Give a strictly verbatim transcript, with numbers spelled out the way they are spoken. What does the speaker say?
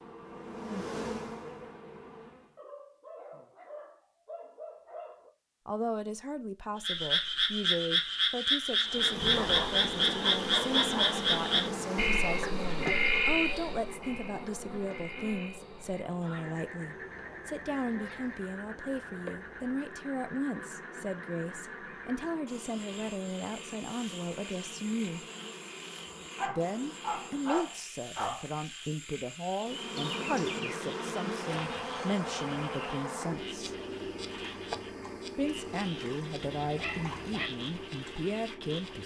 Although it is hardly possible, usually, for two such disagreeable persons to be on the same small spot at the same precise moment. Oh, don't let's think about disagreeable things, said Eleanor lightly. Sit down and be comfy and I'll play for you. Then write to her at once, said Grace, and tell her to send her letter in an outside envelope addressed to me. Then a maid servant ran into the hall and hurriedly said something mentioning the princess. Prince Andrew had arrived in the evening, and Pierre came to